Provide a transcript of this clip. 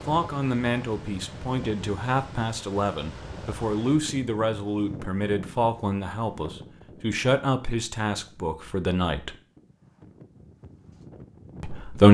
clock on the mantelpiece pointed to 11:30 before Lucy the Resolute permitted Falkland the Helpless to shut up his task book for the night.